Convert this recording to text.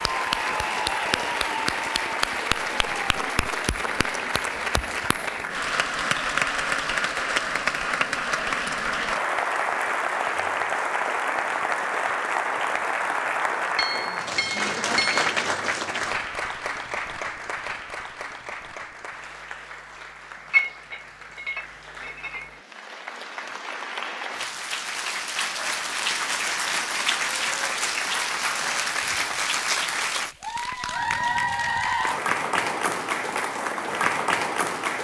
(no speech)